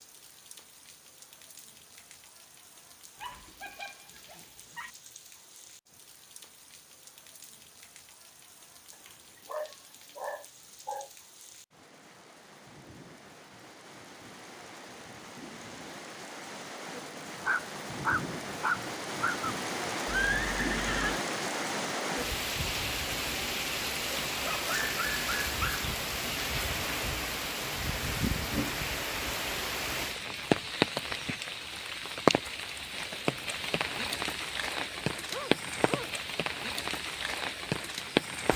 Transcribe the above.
(no speech)